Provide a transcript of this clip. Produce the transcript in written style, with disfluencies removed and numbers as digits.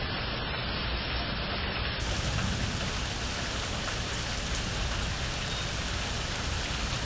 (no speech)